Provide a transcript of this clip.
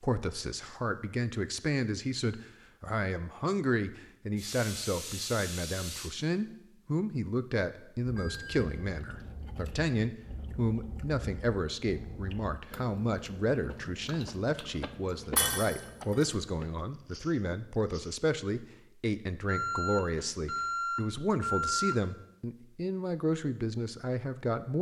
Porthos's heart began to expand as he said, "I am hungry," and he sat himself beside Madame Truchen, whom he looked at in the most killing manner. D'Artagnan, whom nothing ever escaped, remarked how much redder Truchen's left cheek was than the right. While this was going on, the three men, Porthos especially, ate and drank gloriously. It was wonderful to see them. In my grocery business, I have got more